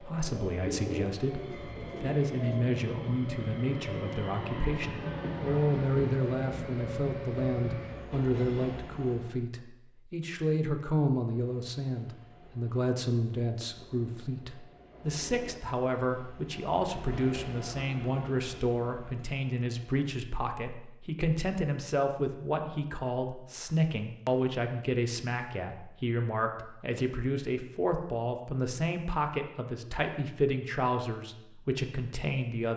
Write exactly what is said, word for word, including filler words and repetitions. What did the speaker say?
Possibly, I suggested. That is in a measure owing to the nature of their occupation. Oh, merry their laugh when they felt the land under their light cool feet. Each laid her comb on the yellow sand, and the gladsome dance grew fleet. The sixth, however, which he also produced from the same wondrous store contained in his breeches pocket, he contented himself with what he called snicking, all which I can get a smack at, he remarked, as he produced a fourth ball from the same pocket of his tightly fitting trousers which had contained the other.